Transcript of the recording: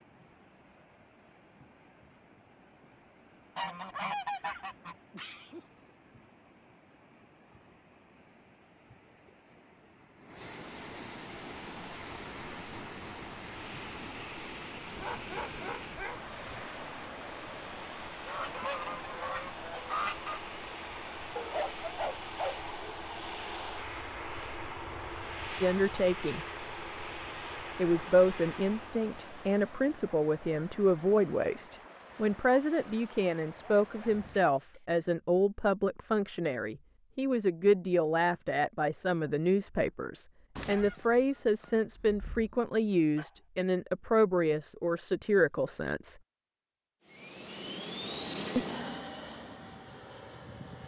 The undertaking. It was both an instinct and a principle with him to avoid waste. When President Buchanan spoke of himself as an old public functionary, he was a good deal laughed at by some of the newspapers, and the phrase has since been frequently used in an opprobrious or satirical sense.